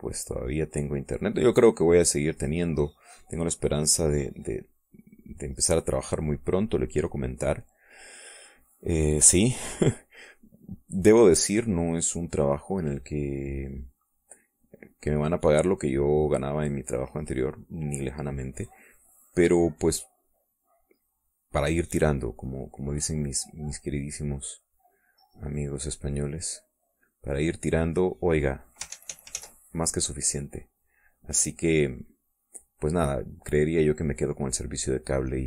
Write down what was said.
pues todavía tengo internet. Yo creo que voy a seguir teniendo. Tengo la esperanza de empezar a trabajar muy pronto, le quiero comentar. Sí, debo decir, no es un trabajo en el que me van a pagar lo que yo ganaba en mi trabajo anterior, ni lejanamente. Pero pues para ir tirando, como dicen mis queridísimos amigos españoles, para ir tirando, oiga, más que suficiente. Así que, pues nada, creería yo que me quedo con el servicio de cable